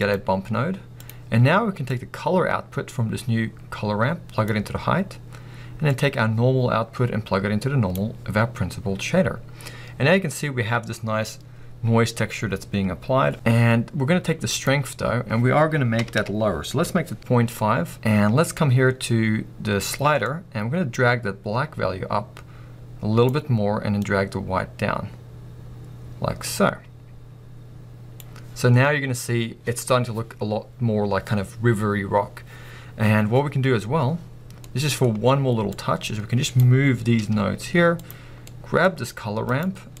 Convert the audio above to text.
get a bump node. And now we can take the color output from this new color ramp, plug it into the height, and then take our normal output and plug it into the normal of our principled shader. And now you can see we have this nice noise texture that's being applied. And we're going to take the strength though, and we are going to make that lower. So let's make it 0.5, and let's come here to the slider, and we're going to drag that black value up a little bit more and then drag the white down, like so. So now you're going to see it's starting to look a lot more like kind of rivery rock. And what we can do as well, this is for one more little touch, is we can just move these nodes here, grab this color ramp,